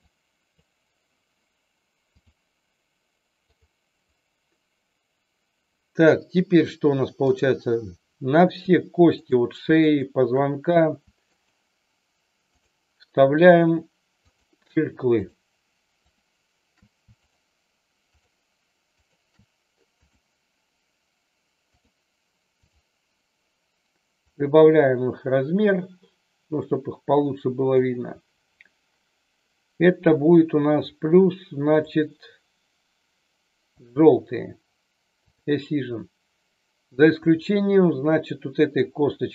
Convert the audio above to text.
Так, теперь что у нас получается? На все кости от шеи, позвонка вставляем цирклы. Прибавляем их размер, ну, чтобы их получше было видно. Это будет у нас плюс, значит, желтые. Precision. За исключением, значит, вот этой косточки.